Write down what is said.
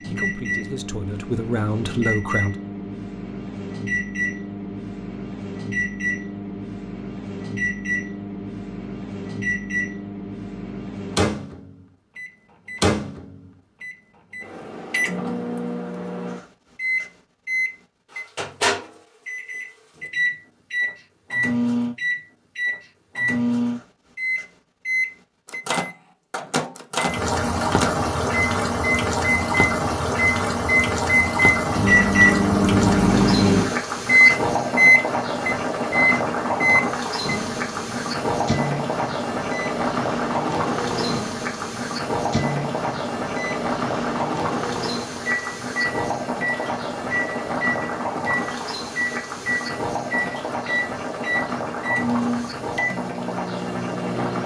He completed his toilet with a round, low crown.